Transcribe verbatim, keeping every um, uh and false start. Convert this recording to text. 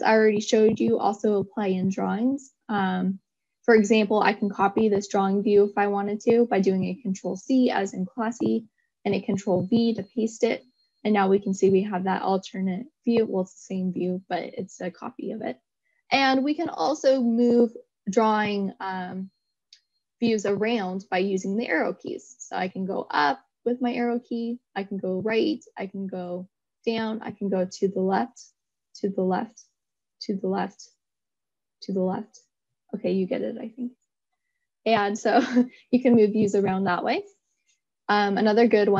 I already showed you also apply in drawings. Um, for example, I can copy this drawing view if I wanted to by doing a control C as in Classy and a control V to paste it. And now we can see we have that alternate view. Well, it's the same view, but it's a copy of it. And we can also move drawing um, views around by using the arrow keys. So I can go up with my arrow key, I can go right, I can go down, I can go to the left, to the left, to the left, to the left. Okay, you get it, I think. And so you can move views around that way. Um, another good one